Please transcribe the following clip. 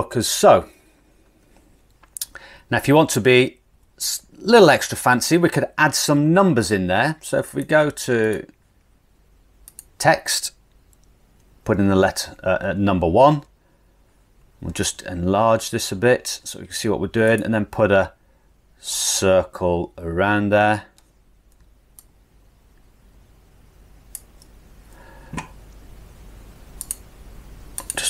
So now if you want to be a little extra fancy, we could add some numbers in there. So if we go to text, put in the letter number 1, we'll just enlarge this a bit so we can see what we're doing, and then put a circle around there. Just